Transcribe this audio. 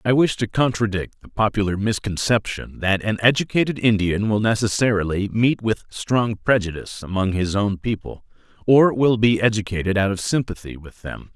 I wish to contradict the popular misconception that an educated Indian will necessarily meet with strong prejudice among his own people, or will be educated out of sympathy with them.